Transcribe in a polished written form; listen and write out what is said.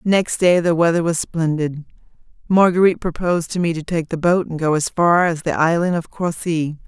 Next day the weather was splendid. Marguerite proposed to me to take the boat and go as far as the island of Croissy.